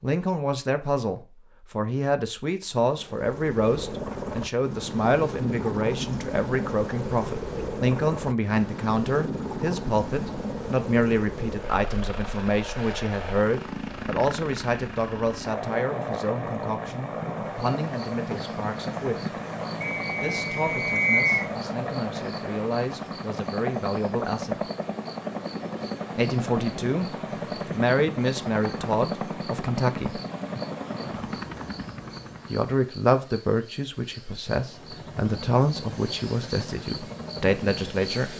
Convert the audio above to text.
Lincoln was their puzzle, for he had a sweet sauce for every roast, and showed the smile of invigoration to every croaking prophet. Lincoln from behind the counter, his pulpit, not merely repeated items of information which he had heard, but also recited doggerel satire of his own concoction, punning and emitting sparks of wit. This talkativeness, as Lincoln himself realized, was a very valuable asset. 1842 Married Miss Mary Todd, of Kentucky. Theodoric loved the virtues which he possessed and the talents of which he was destitute. State Legislature,